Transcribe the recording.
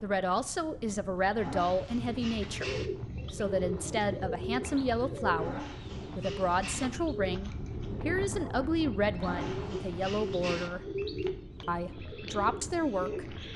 The red also is of a rather dull and heavy nature, so that instead of a handsome yellow flower with a broad central ring, here is an ugly red one with a yellow border. I dropped their work